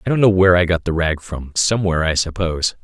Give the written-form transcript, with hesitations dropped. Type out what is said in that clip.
I don't know where I got the rag from. Somewhere, I suppose.